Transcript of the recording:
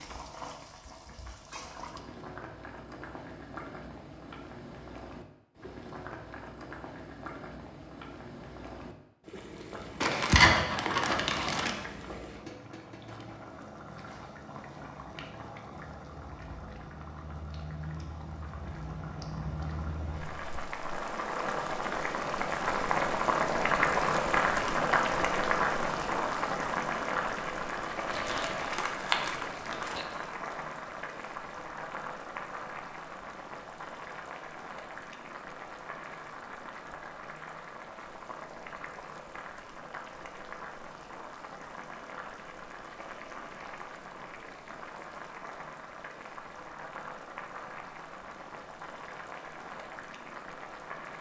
(no speech)